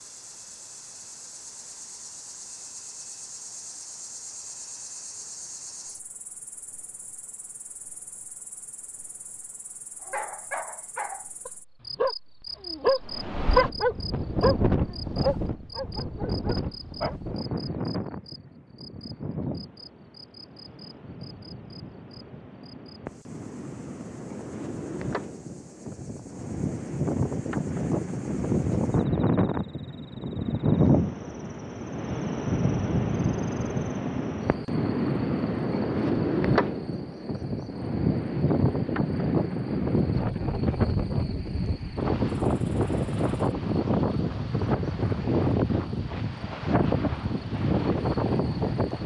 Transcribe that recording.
(no speech)